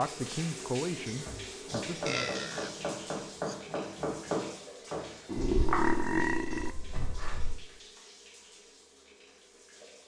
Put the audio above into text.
The King's Collation consisted